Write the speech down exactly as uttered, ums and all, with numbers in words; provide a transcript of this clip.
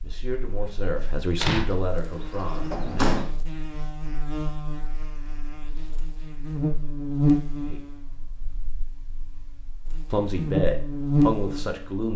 Monsieur de Morcerf has received a letter from Franz. A clumsy bed, hung with such gloomy